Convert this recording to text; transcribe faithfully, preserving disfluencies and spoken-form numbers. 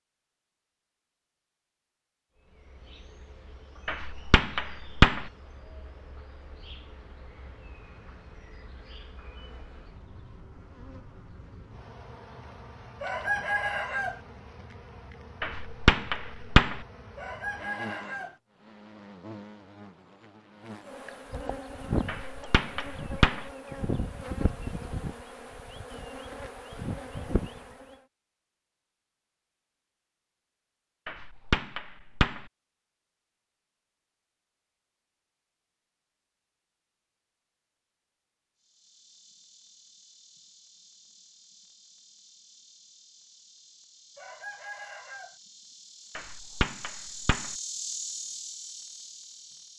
(no speech)